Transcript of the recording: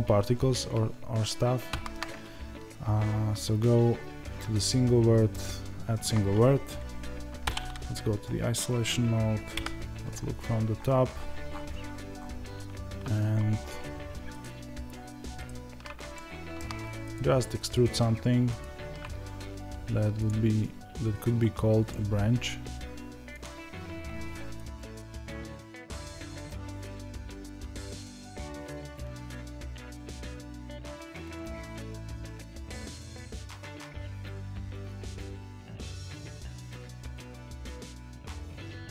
particles or stuff. So go to the single word, add single word. Let's go to the isolation mode. Let's look from the top, and just extrude something that could be called a branch.